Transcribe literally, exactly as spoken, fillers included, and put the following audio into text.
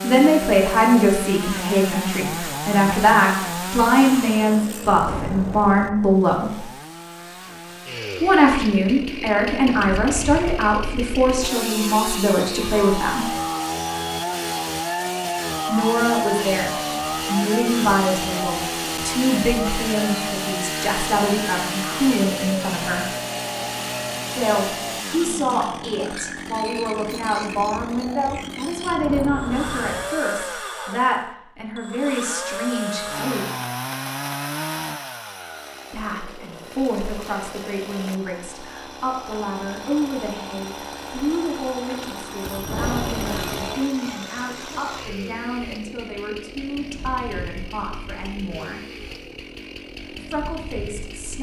Then they played hide-and-go-seek in the hay country, and after that, Blind Man's Buff in the barn below. One afternoon, Eric and Ira started out for the forest children's Moss Village to play with them. Nora was there, moving by a table, two big peony cookies just out of the oven cooling in front of her. Well, he saw it while we were looking out the barn window. That is why they did not know her at first. That and her very strange coat. Back and forth across the great room we raced, up the ladder, over the hay, through the whole window stable, round and round, in and out, up and down, until they were too tired and hot for any more. Freckle-faced,